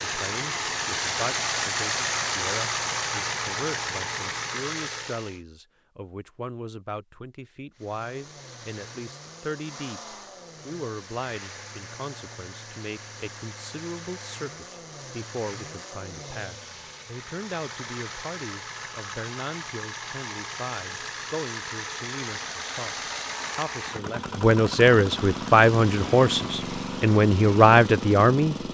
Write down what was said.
Scully with Butt-Shaped Sierra was traversed by some curious gullies, of which one was about 20 feet wide and at least 30 deep. We were obliged, in consequence, to make a considerable circuit before we could find a path. They turned out to be a party of Bernanke's friendly tribes going to Salinas for salt. Officer left Buenos Aires with 500 horses, and when he arrived at the army,